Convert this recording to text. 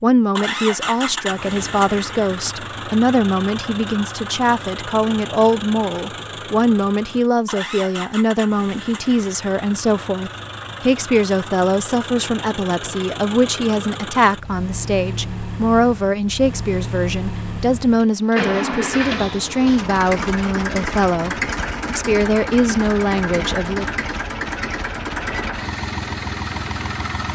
One moment he is awestruck at his father's ghost. Another moment he begins to chaff it, calling it old mole. One moment he loves Ophelia, another moment he teases her, and so forth. Shakespeare's Othello suffers from epilepsy, of which he has an attack on the stage. Moreover, in Shakespeare's version, Desdemona's murder is preceded by the strange vow of the kneeling Othello. Shakespeare, there is no language of